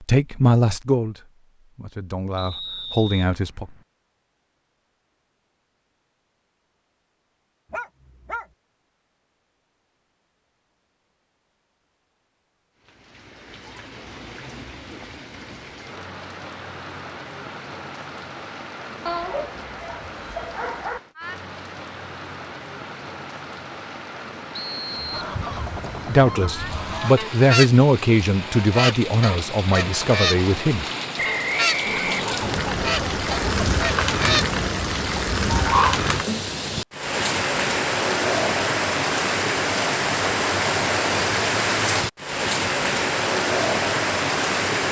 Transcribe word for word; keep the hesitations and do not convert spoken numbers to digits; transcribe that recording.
"Take my last gold," muttered Danglars, holding out his pocket. "Doubtless, but there is no occasion to divide the honors of my discovery with him."